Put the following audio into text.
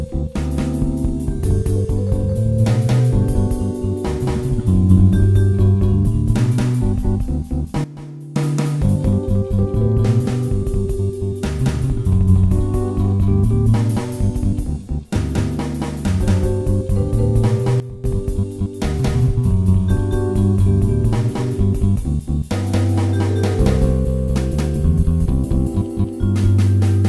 (no speech)